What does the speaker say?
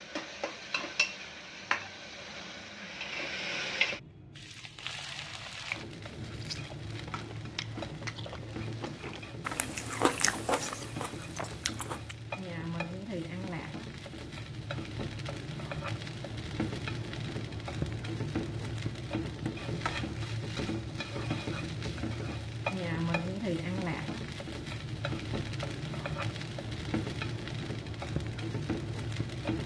(no speech)